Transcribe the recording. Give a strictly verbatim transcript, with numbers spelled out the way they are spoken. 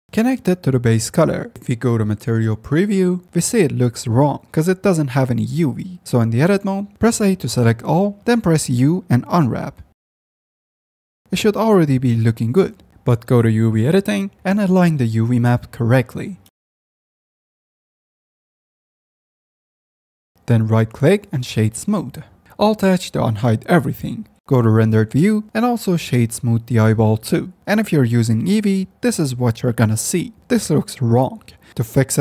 connected to the base color. If we go to material preview, we see it looks wrong because it doesn't have any U V. So in the edit mode, press A to select all, then press U and unwrap. It should already be looking good, but go to U V editing and align the U V map correctly. Then right click and shade smooth. Alt H to unhide everything. Go to rendered view and also shade smooth the eyeball too. And if you're using Eevee, this is what you're gonna see. This looks wrong. To fix it,